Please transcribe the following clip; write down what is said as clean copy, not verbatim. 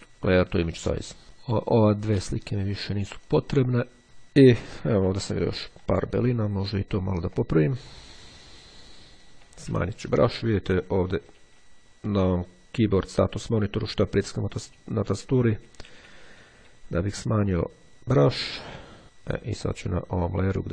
to image size. Ova dve slike mi više nisu potrebne. I evo ovdje sam još par belina, možda i to malo da popravim. Smanjit ću brush, vidite ovdje na ovom keyboard status monitoru što pritiskamo na tasturi da bih smanjio brush. I sad ću na ovom layeru